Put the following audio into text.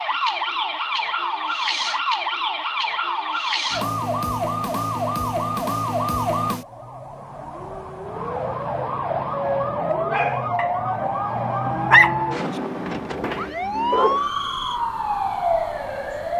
(no speech)